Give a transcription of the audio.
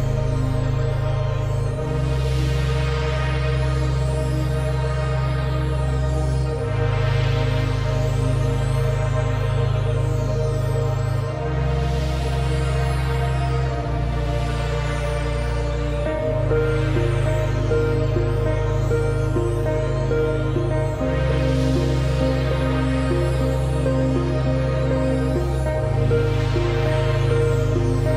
(no speech)